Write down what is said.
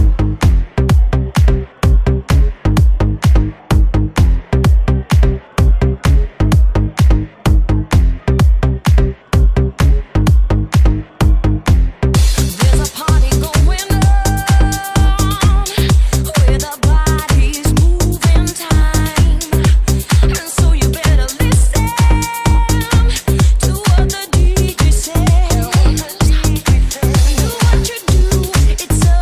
(no speech)